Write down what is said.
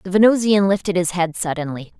The Venusian lifted his head suddenly.